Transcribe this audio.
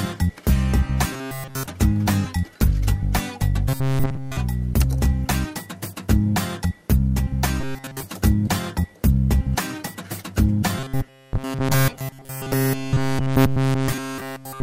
(no speech)